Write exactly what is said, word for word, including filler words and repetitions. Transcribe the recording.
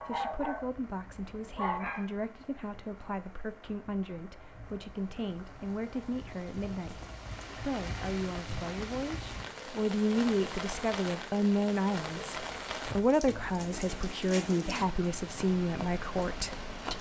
So she put a golden box into his hand, and directed him how to apply the perfume unguent which it contained, and where to meet her at midnight. "Pray, are you on a pleasure voyage, or do you meditate the discovery of unknown islands, or what other cause has procured me the happiness of seeing you at my court?"